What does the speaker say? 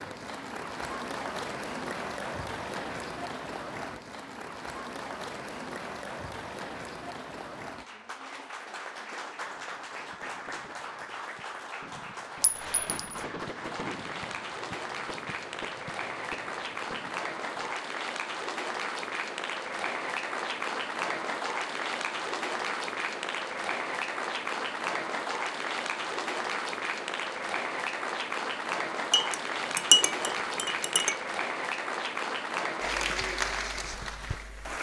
(no speech)